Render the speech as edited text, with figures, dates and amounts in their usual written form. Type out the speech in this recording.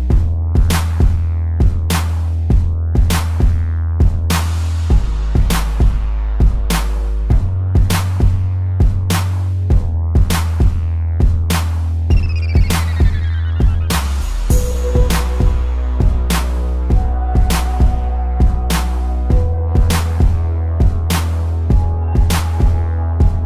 (no speech)